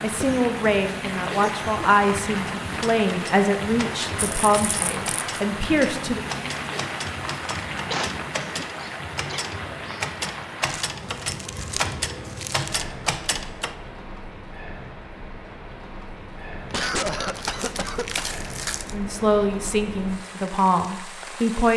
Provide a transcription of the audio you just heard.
A single ray in that watchful eye seemed to flame as it reached the palm tree and pierced to the... and slowly sinking to the palm. He pointed